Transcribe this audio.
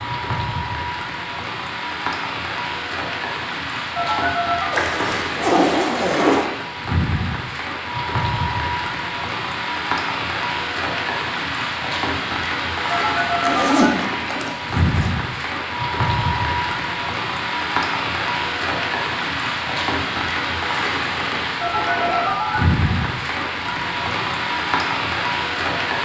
(no speech)